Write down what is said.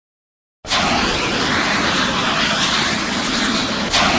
(no speech)